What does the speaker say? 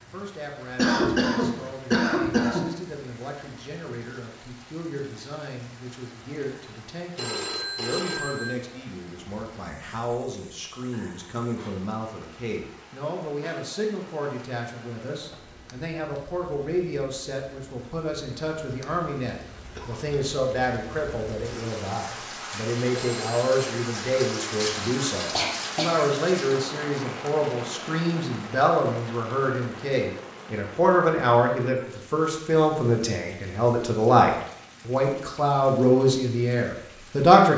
First apparatus was installed consisted of an electric generator of peculiar design which was geared to the tank engine. The early part of the next evening was marked by howls and screams coming from the mouth of the cave. No, but we have a signal corps detachment with us, and they have a portable radio set which will put us in touch with the Army net. The thing is so badly crippled that it will die, but it may take hours or even days for it to do so. 2 hours later, a series of horrible screams and bellowings were heard in the cave. In a quarter of an hour, he lifted the first film from the tank and held it to the light. A white cloud rose in the air. The doctor